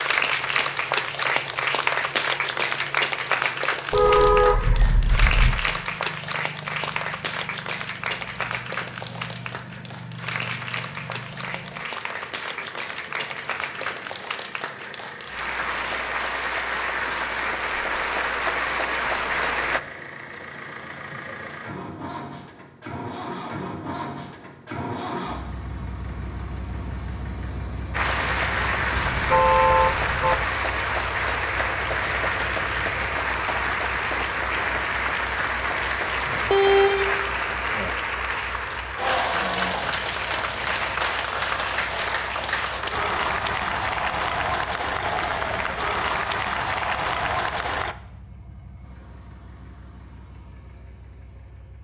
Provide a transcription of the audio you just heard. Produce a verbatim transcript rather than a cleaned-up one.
(no speech)